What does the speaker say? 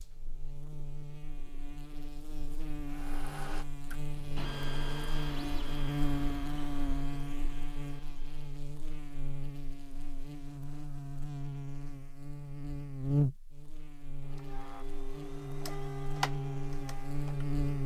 (no speech)